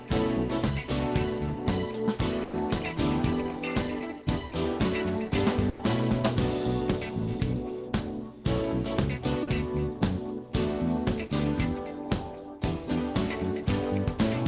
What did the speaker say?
(no speech)